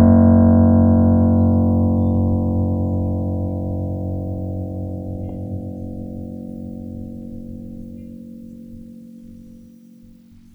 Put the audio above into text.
(no speech)